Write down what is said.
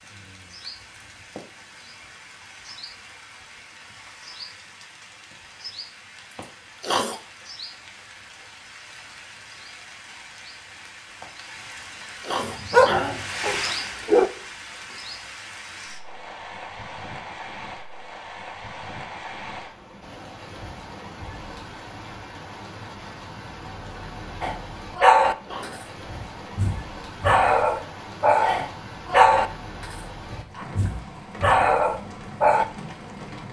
(no speech)